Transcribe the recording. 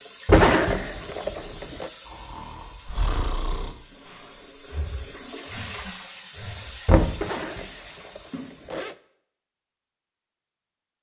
(no speech)